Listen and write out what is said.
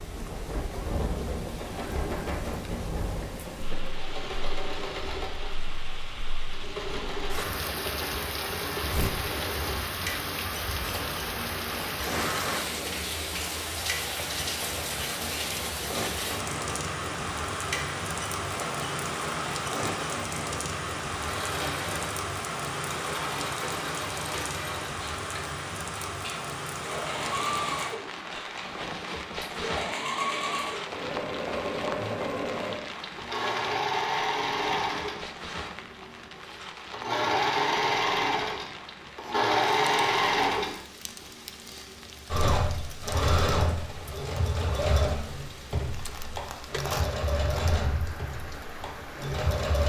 (no speech)